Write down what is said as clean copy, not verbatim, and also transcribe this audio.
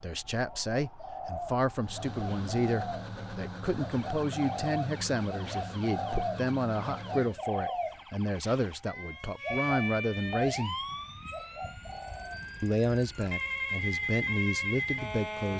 There's chaps, eh? And far from stupid ones either, that couldn't compose you 10 hexameters if you'd put them on a hot griddle for it. And there's others that would talk rhyme rather than raisin. He lay on his back, and his bent knees lifted the bedclothes